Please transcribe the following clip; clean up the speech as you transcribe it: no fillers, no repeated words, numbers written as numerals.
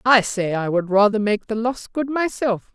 I say I would rather make the loss good myself.